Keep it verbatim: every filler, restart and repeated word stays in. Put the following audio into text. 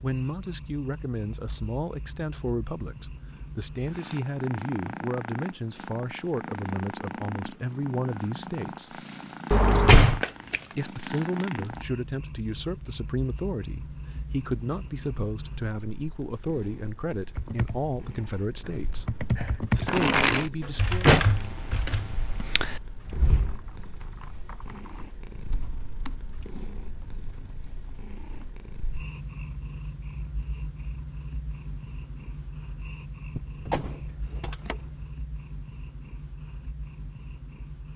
When Montesquieu recommends a small extent for republics, the standards he had in view were of dimensions far short of the limits of almost every one of these states. If a single member should attempt to usurp the supreme authority, he could not be supposed to have an equal authority and credit in all the Confederate states. The state may be destroyed.